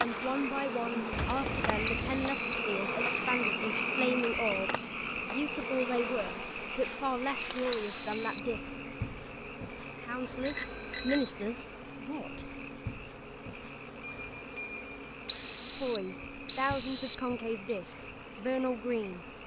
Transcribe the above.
and one by one, after them, the 10 lesser spheres expanded into flaming orbs. Beautiful they were, but far less glorious than that disc. Councillors? Ministers? What? Poised, thousands of concave discs, vernal green,